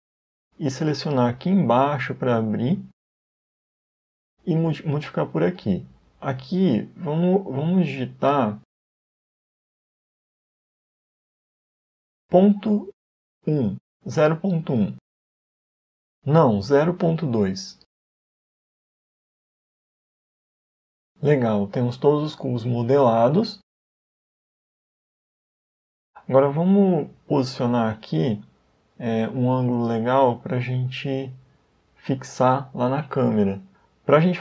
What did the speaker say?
e selecionar aqui embaixo para abrir e modificar por aqui. Aqui, vamos digitar .1, 0.1. Não, 0.2. Legal, temos todos os cubos modelados. Agora vamos posicionar aqui um ângulo legal para a gente fixar lá na câmera. Para a gente